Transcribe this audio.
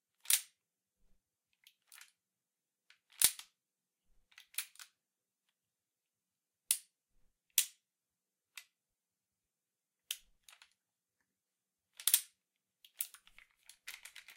(no speech)